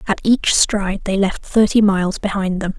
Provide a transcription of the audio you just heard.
At each stride they left 30 miles behind them.